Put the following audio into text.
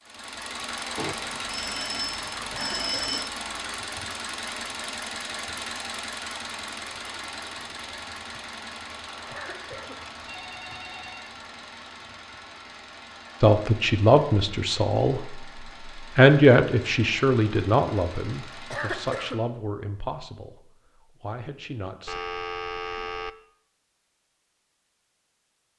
Felt that she loved Mr. Saul, and yet if she surely did not love him, if such love were impossible, why had she not